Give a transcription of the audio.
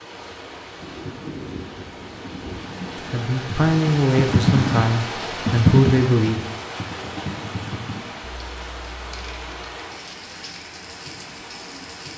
They've been pining away for some time, and who'd they believe?